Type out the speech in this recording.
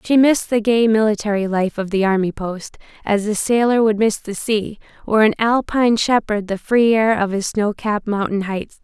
She missed the gay military life of the army post, as a sailor would miss the sea, or an alpine shepherd the free air of his snow-capped mountain heights.